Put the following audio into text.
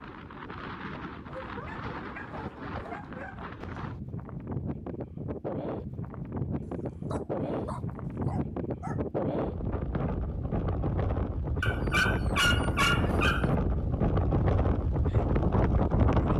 (no speech)